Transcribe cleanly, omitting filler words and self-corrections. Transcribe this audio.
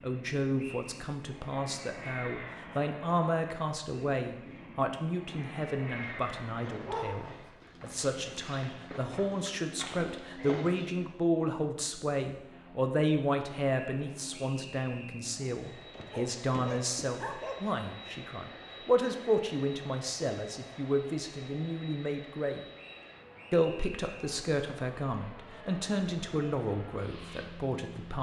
O Jove, what's come to pass that thou, thine armour cast away, art mute in heaven and but an idle tale? At such a time the horns should sprout, the raging bull hold sway, or they white hair beneath swan's down conceal. Here's Dana's self. Why, she cried, what has brought you into my cell as if you were visiting a newly made grave? The girl picked up the skirt of her garment and turned into a laurel grove that bordered the path.